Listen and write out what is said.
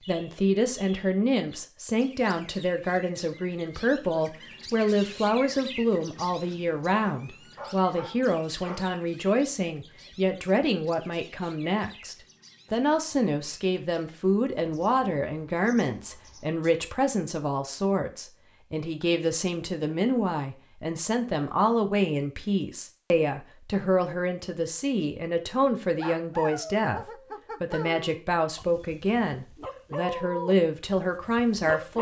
Then Thetis and her nymphs sank down to their gardens of green and purple, where live flowers of bloom all the year round, while the heroes went on rejoicing, yet dreading what might come next. Then Alcinous gave them food and water and garments and rich presents of all sorts, and he gave the same to the Minuai, and sent them all away in peace, to hurl her into the sea and atone for the young boy's death. But the magic bough spoke again: "Let her live till her crimes are full."